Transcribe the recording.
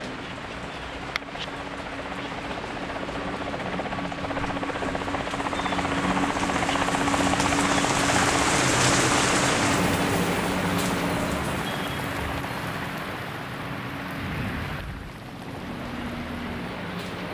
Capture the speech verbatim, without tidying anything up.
(no speech)